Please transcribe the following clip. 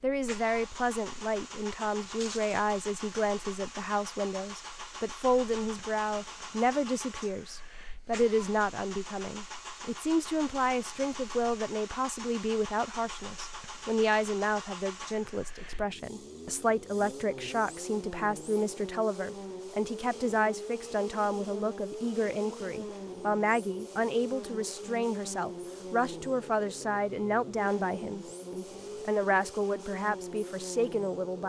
There is a very pleasant light in Tom's blue-gray eyes as he glances at the house windows, but fold in his brow never disappears, that it is not unbecoming. It seems to imply a strength of will that may possibly be without harshness, when the eyes and mouth have their gentlest expression. A slight electric shock seemed to pass through Mr. Tulliver, and he kept his eyes fixed on Tom with a look of eager inquiry, while Maggie, unable to restrain herself, rushed to her father's side and knelt down by him. And the rascal would perhaps be forsaken a little by